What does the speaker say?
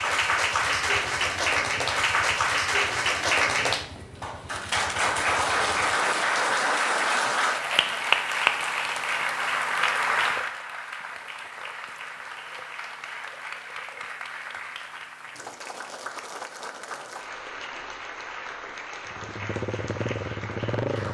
(no speech)